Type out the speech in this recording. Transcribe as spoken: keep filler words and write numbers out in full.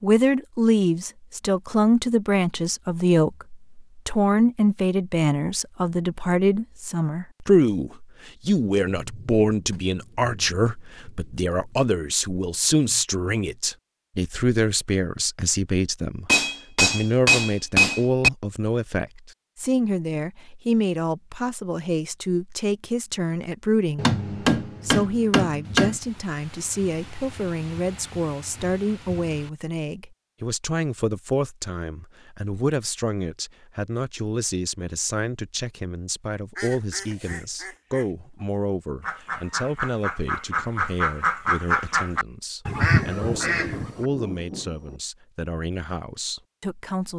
Withered leaves still clung to the branches of the oak, torn and faded banners of the departed summer. True, you were not born to be an archer, but there are others who will soon string it. They threw their spears as he bade them, but Minerva made them all of no effect. Seeing her there, he made all possible haste to take his turn at brooding. So he arrived just in time to see a pilfering red squirrel starting away with an egg. He was trying for the fourth time, and would have strung it, had not Ulysses made a sign to check him in spite of all his eagerness. Go, moreover, and tell Penelope to come here with her attendants, and also all the maidservants that are in the house. Took counsel